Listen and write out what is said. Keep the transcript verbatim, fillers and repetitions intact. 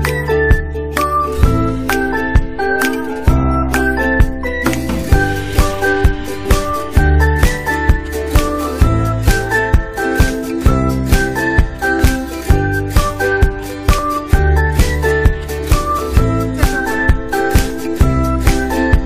(no speech)